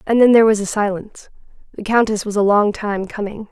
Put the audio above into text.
And then there was a silence. The Countess was a long time coming.